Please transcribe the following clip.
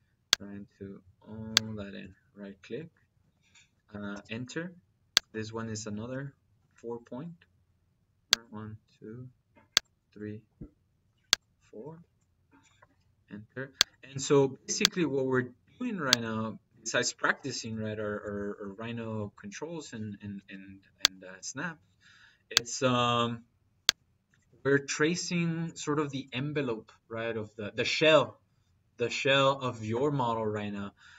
Trying to all that in. Right click, enter. This one is another 4 point. 1, 2, 3, 4. Enter. And so basically what we're doing right now, besides practicing our Rhino controls and snap, it's we're tracing sort of the envelope, right, of the shell of your model right now.